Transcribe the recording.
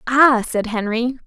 "Ah," said Henry,